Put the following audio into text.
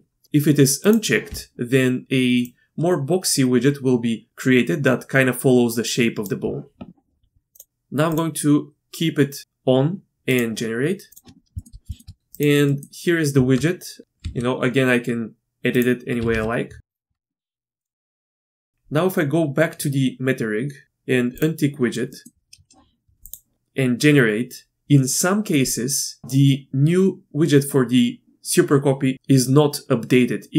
If it is unchecked, then a more boxy widget will be created that kind of follows the shape of the bone. Now I'm going to keep it on and generate. And here is the widget. Again, I can edit it any way I like. Now if I go back to the MetaRig and untick widget and generate, in some cases, the new widget for the supercopy is not updated.